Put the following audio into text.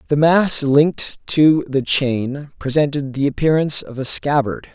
The mass linked to the chain presented the appearance of a scabbard.